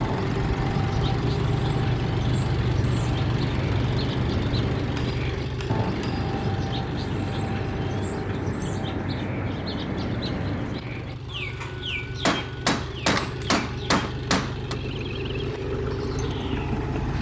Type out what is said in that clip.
(no speech)